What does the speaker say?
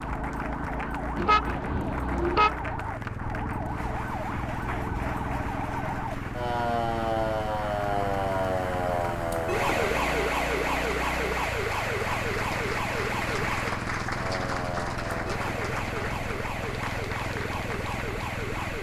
(no speech)